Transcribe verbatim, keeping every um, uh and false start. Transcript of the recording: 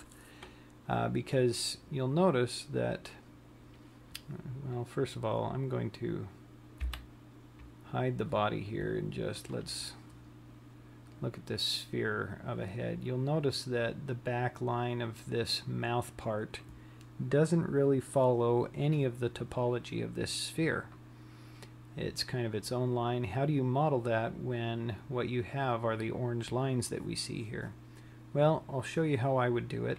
uh, because you'll notice that, well, first of all, I'm going to hide the body here and just let's look at this sphere of a head. You'll notice that the back line of this mouth part doesn't really follow any of the topology of this sphere. It's kind of its own line. How do you model that when what you have are the orange lines that we see here? Well, I'll show you how I would do it.